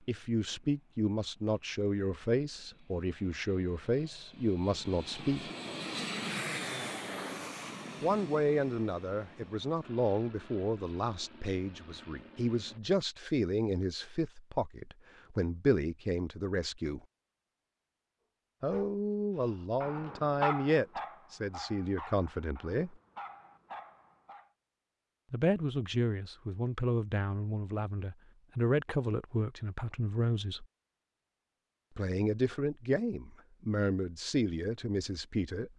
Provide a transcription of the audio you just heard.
If you speak, you must not show your face, or if you show your face, you must not speak. One way and another, it was not long before the last page was reached. He was just feeling in his 5th pocket when Billy came to the rescue. "Oh, a long time yet," said Celia confidently. The bed was luxurious, with one pillow of down and one of lavender, and a red coverlet worked in a pattern of roses. "Playing a different game," murmured Celia to Mrs. Peter.